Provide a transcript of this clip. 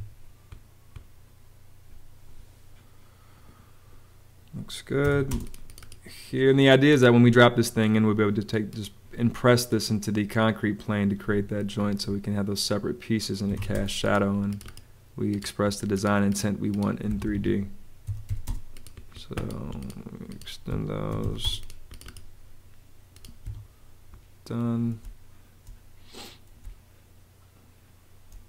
Looks good. Here, and the idea is that when we drop this thing in, we'll be able to just impress this into the concrete plane to create that joint, so we can have those separate pieces in a cast shadow, and we express the design intent we want in 3D. So extend those. Done.